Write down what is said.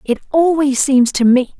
It always seems to me